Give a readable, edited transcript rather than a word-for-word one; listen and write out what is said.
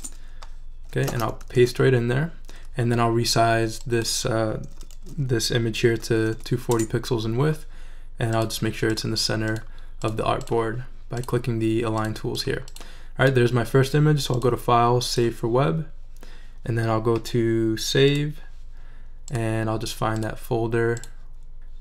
Okay, and I'll paste right in there, and then I'll resize this this image here to 240 pixels in width, and I'll just make sure it's in the center of the artboard by clicking the align tools here. All right, there's my first image, so I'll go to File, Save for Web, and then I'll go to Save, and I'll just find that folder